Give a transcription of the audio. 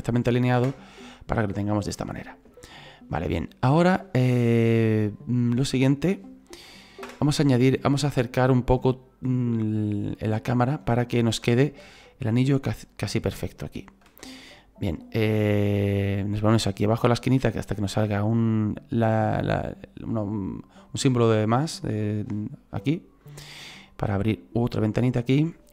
perfectamente alineado para que lo tengamos de esta manera. Vale, bien. Ahora lo siguiente, vamos a acercar un poco la cámara para que nos quede el anillo casi perfecto aquí. Bien, nos ponemos aquí abajo la esquinita hasta que nos salga un símbolo de más aquí, para abrir otra ventanita aquí.